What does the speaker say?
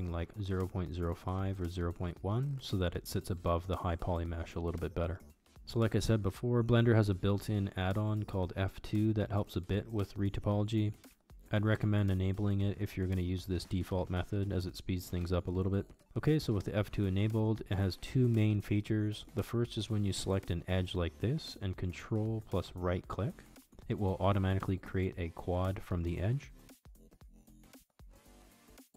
like 0.05 or 0.1 so that it sits above the high poly mesh a little bit better. So like I said before, Blender has a built-in add-on called F2 that helps a bit with retopology. I'd recommend enabling it if you're going to use this default method, as it speeds things up a little bit. Okay, so with the F2 enabled, it has two main features. The first is when you select an edge like this and Control plus right click, it will automatically create a quad from the edge.